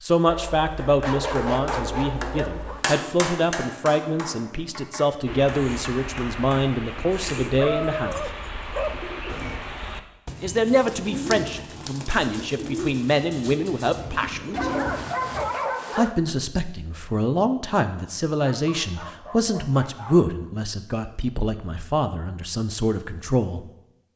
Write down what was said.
So much fact about Miss Grammont as we have given had floated up in fragments and pieced itself together in Sir Richmond's mind in the course of a day and a half. Is there never to be friendship and companionship between men and women without passions? I've been suspecting for a long time that civilization wasn't much good unless it got people like my father under some sort of control.